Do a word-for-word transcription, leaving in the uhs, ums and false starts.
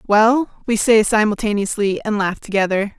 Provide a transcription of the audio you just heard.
Well, we say simultaneously and laugh together.